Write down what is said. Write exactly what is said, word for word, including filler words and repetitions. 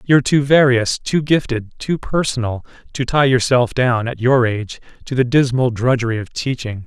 You're too various, too gifted, too personal to tie yourself down at your age to the dismal drudgery of teaching.